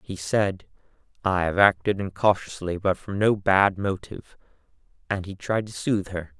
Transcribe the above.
He said, "I have acted incautiously, but from no bad motive," and he tried to soothe her.